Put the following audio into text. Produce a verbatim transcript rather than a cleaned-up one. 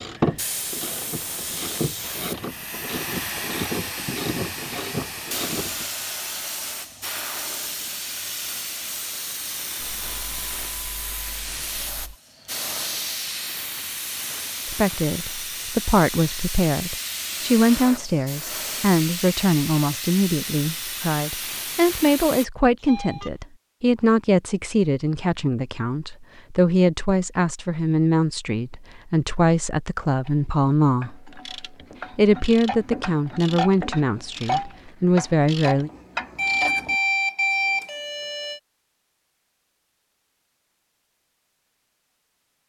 The part was prepared. She went downstairs, and, returning almost immediately, cried, "Aunt Mabel is quite contented." He had not yet succeeded in catching the Count, though he had twice asked for him in Mount Street, and twice at the club in Pall Mall. It appeared that the Count never went to Mount Street, and was very rarely